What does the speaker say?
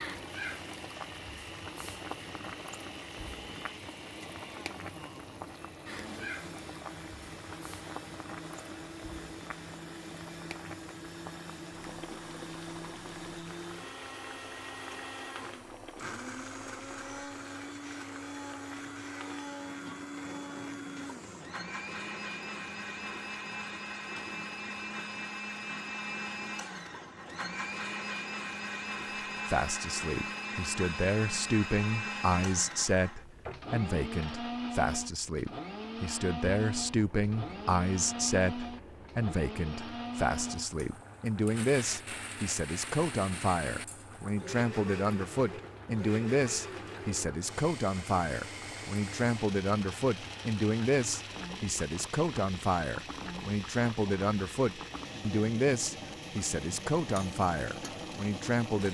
Fast asleep. He stood there, stooping, eyes set and vacant. Fast asleep. He stood there, stooping, eyes set and vacant. Fast asleep. In doing this, he set his coat on fire. When he trampled it underfoot. In doing this, he set his coat on fire. When he trampled it underfoot. In doing this, he set his coat on fire. When he trampled it underfoot. In doing this, he set his coat on fire. When he trampled it